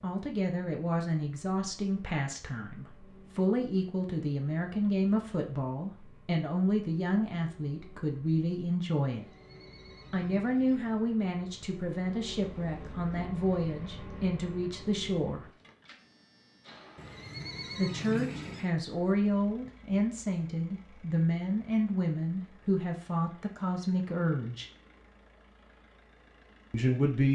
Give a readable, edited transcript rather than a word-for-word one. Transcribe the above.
Altogether, it was an exhausting pastime, fully equal to the American game of football, and only the young athlete could really enjoy it. I never knew how we managed to prevent a shipwreck on that voyage and to reach the shore. The church has aureoled and sainted the men and women who have fought the cosmic urge. Would be